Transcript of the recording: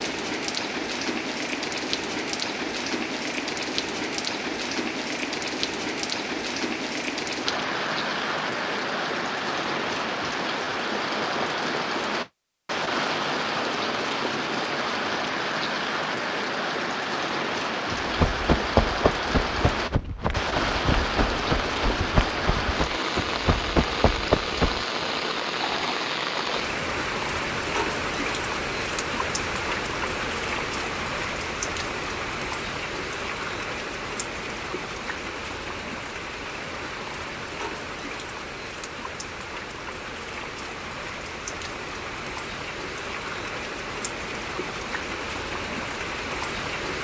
(no speech)